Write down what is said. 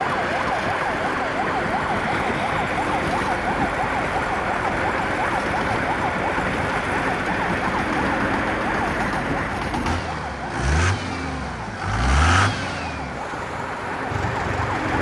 (no speech)